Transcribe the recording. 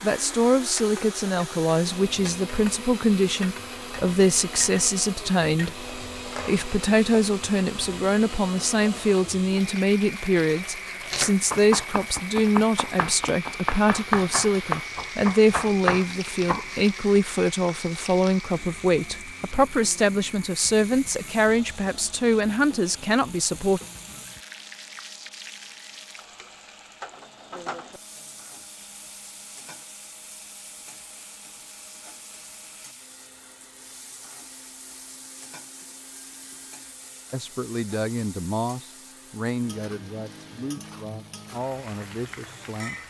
That store of silicates and alkalis, which is the principal condition of their success, is obtained if potatoes or turnips are grown upon the same fields in the intermediate periods, since these crops do not abstract a particle of silicon and therefore leave the field equally fertile for the following crop of wheat. A proper establishment of servants, a carriage, perhaps 2, and hunters cannot be supported. Desperately dug into moss, rain-gutted ruts, loose rocks, all on a vicious slant.